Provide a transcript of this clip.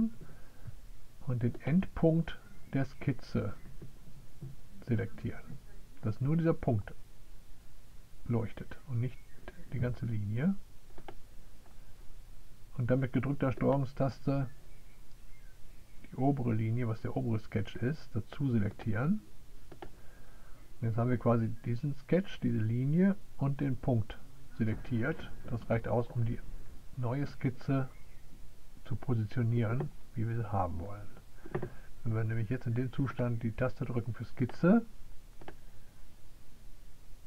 und den Endpunkt der Skizze selektieren, dass nur dieser Punkt leuchtet und nicht die ganze Linie. Und dann mit gedrückter Steuerungstaste die obere Linie, was der obere Sketch ist, dazu selektieren. Und jetzt haben wir quasi diesen Sketch, diese Linie und den Punkt selektiert. Das reicht aus, um die neue Skizze zu positionieren, wie wir sie haben wollen. Wenn wir nämlich jetzt in dem Zustand die Taste drücken für Skizze,